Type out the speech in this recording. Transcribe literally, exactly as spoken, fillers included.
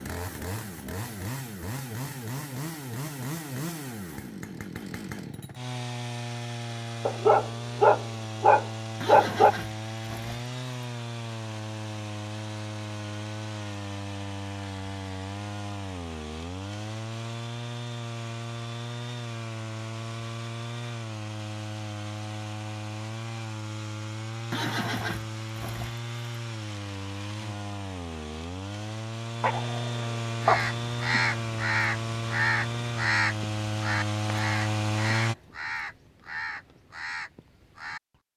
(no speech)